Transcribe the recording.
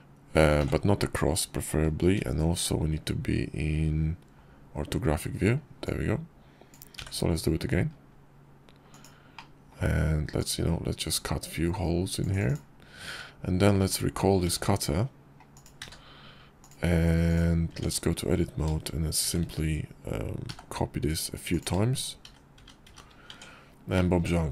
but not across, preferably. And also we need to be in orthographic view. There we go. So let's do it again. And let's, let's just cut a few holes in here. And then let's recall this cutter. And let's go to edit mode and let's simply copy this a few times. And Bob Jean.